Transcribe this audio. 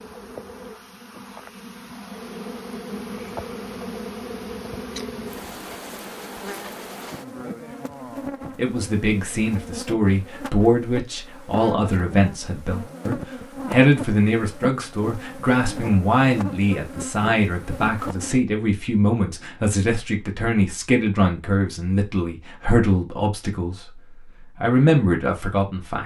It was the big scene of the story, toward which all other events had built her. Headed for the nearest drugstore, grasping wildly at the side or at the back of the seat every few moments as the district attorney skidded round curves and literally hurdled obstacles. I remembered a forgotten fact.